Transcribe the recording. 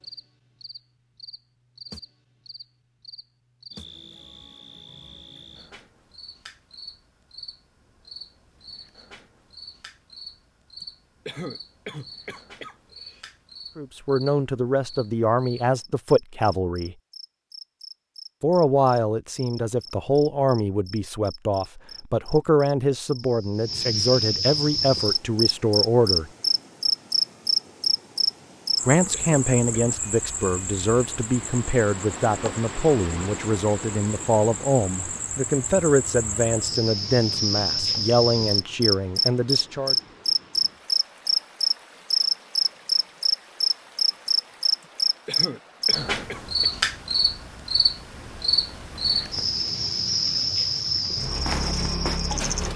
Troops were known to the rest of the army as the foot cavalry. For a while it seemed as if the whole army would be swept off, but Hooker and his subordinates exerted every effort to restore order. Grant's campaign against Vicksburg deserves to be compared with that of Napoleon, which resulted in the fall of Ulm. The Confederates advanced in a dense mass, yelling and cheering, and the discharge